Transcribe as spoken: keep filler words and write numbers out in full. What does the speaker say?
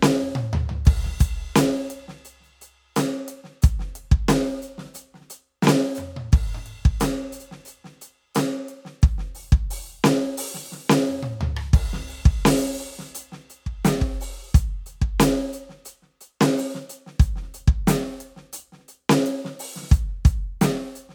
(no speech)